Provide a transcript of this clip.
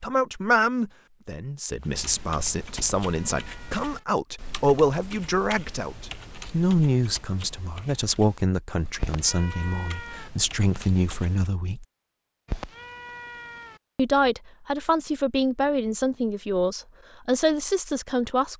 "Come out, ma'am!" Then said Mrs. Sparsit to someone inside, "Come out, or we'll have you dragged out." "No news comes tomorrow. Let us walk in the country on Sunday morning, and strengthen you for another week." "Who died had a fancy for being buried in something of yours, and so the sisters come to ask